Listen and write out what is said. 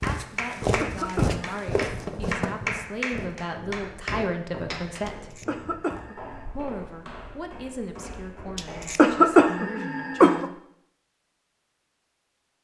Ask that little guy Mario. He is not the slave of that little tyrant of a Cosette. Moreover, what is an obscure corner in such a submersion of charm?